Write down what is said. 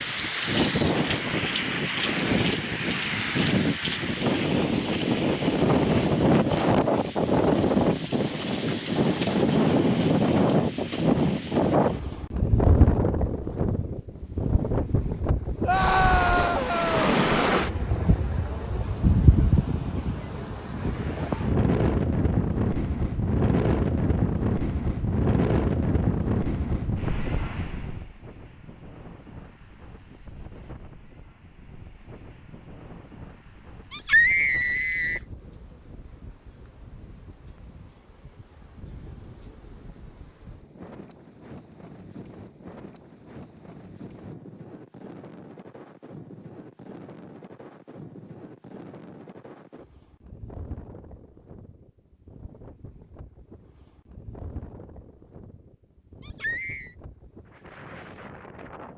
(no speech)